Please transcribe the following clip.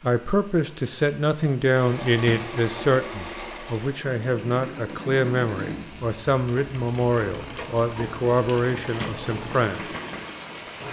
I purpose to set nothing down in it as certain, of which I have not a clear memory, or some written memorial, or the corroboration of some friend.